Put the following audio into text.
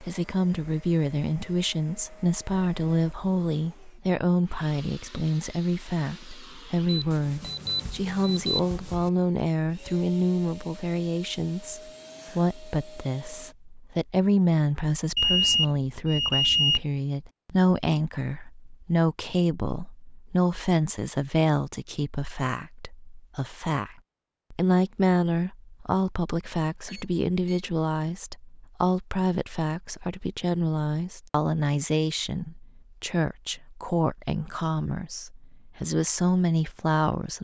as they come to revere their intuitions and aspire to live wholly. Their own piety explains every fact, every word. She hums the old well-known air through innumerable variations. What but this? That every man passes personally through aggression period. No anchor, no cable, no fences avail to keep a fact. In like manner, all public facts are to be individualized. All private facts are to be generalized. Colonization, church, court, and commerce, as with so many flowers